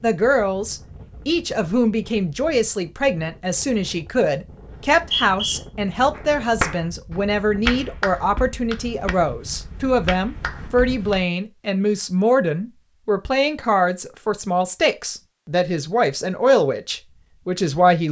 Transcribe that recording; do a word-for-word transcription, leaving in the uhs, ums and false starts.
The girls, each of whom became joyously pregnant as soon as she could, kept house and helped their husbands whenever need or opportunity arose. Two of them, Ferdy Blaine and Moose Morden, were playing cards for small stakes. That his wife's an oil witch, which is why he